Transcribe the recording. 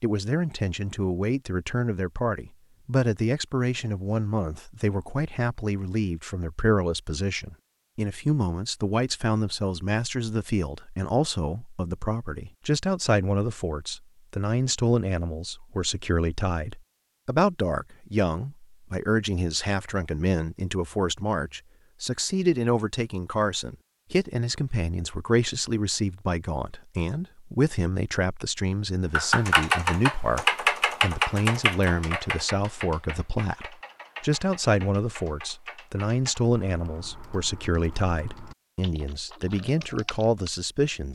It was their intention to await the return of their party, but at the expiration of 1 month they were quite happily relieved from their perilous position. In a few moments the whites found themselves masters of the field and also of the property. Just outside one of the forts, the 9 stolen animals were securely tied. About dark, Young, by urging his half-drunken men into a forced march, succeeded in overtaking Carson. Kit and his companions were graciously received by Gaunt, and with him they trapped the streams in the vicinity of the New Park and the plains of Laramie to the South Fork of the Platte. Just outside one of the forts, the 9 stolen animals were securely tied. Indians, they began to recall the suspicions